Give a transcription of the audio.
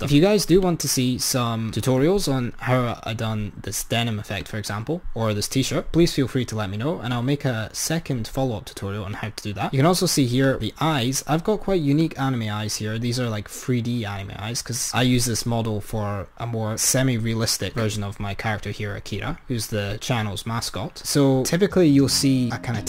If you guys do want to see some tutorials on how I done this denim effect, for example, or this t-shirt, please feel free to let me know, and I'll make a second follow-up tutorial on how to do that. You can also see here the eyes. I've got quite unique anime eyes here. These are like 3D anime eyes because I use this model for a more semi-realistic version of my character here, Akira, who's the channel's mascot. So typically you'll see a kind of